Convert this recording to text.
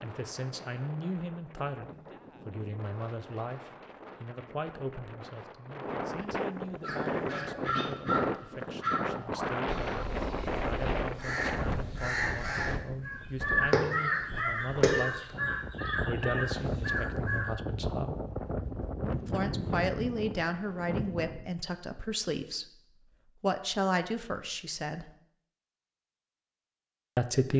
and since I knew him entirely, for during my mother's life he never quite opened himself to me, since I knew the man immense wonder and great affection which he bestowed upon me, I have come to understand that part of what of my own used to anger me in my mother's lifetime were jealousy respecting her husband's love. Florence quietly laid down her riding whip and tucked up her sleeves. "What shall I do first?" she said. That city